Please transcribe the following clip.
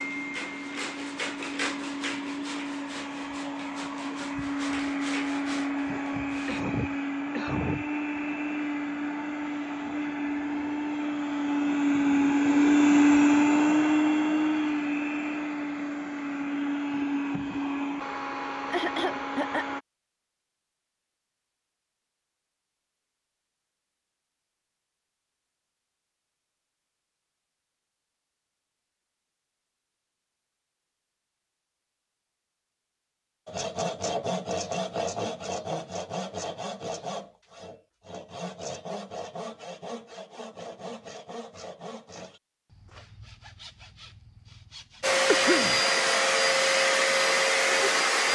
(no speech)